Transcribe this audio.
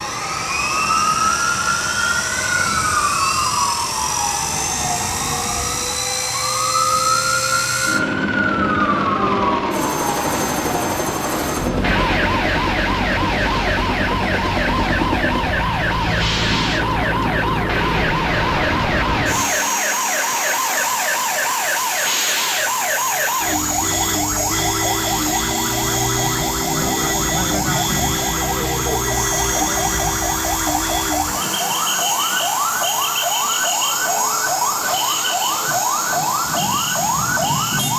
(no speech)